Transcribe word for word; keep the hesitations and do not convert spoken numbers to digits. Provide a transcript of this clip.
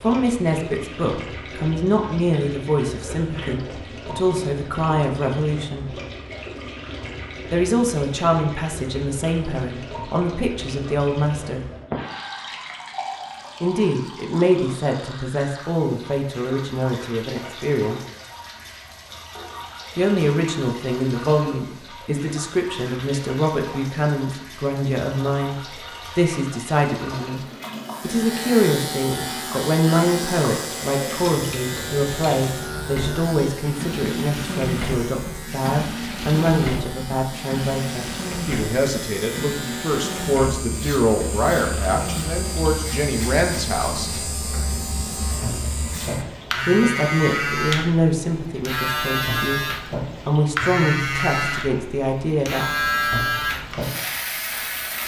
From Miss Nesbit's book comes not merely the voice of sympathy, but also the cry of revolution. There is also a charming passage in the same poem on the pictures of the Old Master. Indeed, it may be said to possess all the fatal originality of an experience. The only original thing in the volume is the description of Mister Robert Buchanan's grandeur of mind. This is decidedly new. It is a curious thing that when minor poets write choruses to a play, they should always consider it necessary to adopt the style and language of a bad translator. Peter hesitated, looking first towards the dear old briar patch and then towards Jenny Wren's house. We must admit that we have no sympathy with this point of view, and we strongly protest against the idea that